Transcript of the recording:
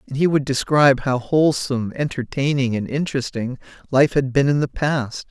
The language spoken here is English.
and he would describe how wholesome, entertaining, and interesting life had been in the past.